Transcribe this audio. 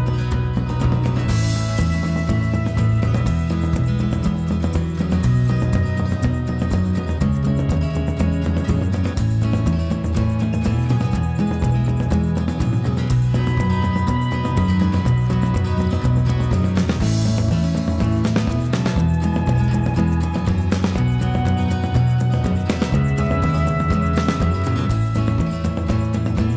(no speech)